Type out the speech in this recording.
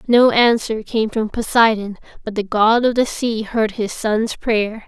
No answer came from Poseidon, but the god of the sea heard his son's prayer.